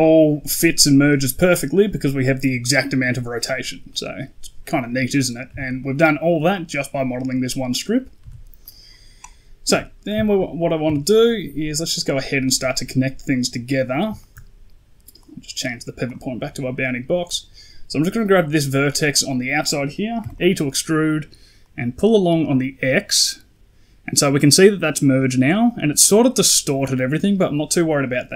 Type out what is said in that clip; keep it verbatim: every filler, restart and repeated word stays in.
all fits and merges perfectly because we have the exact amount of rotation. So it's kind of neat, isn't it? And we've done all that just by modelling this one strip. So then what I want to do is let's just go ahead and start to connect things together. I'll just change the pivot point back to our bounding box. So I'm just going to grab this vertex on the outside here, E to extrude, and pull along on the X. And so we can see that that's merged now, and it's sort of distorted everything, but I'm not too worried about that.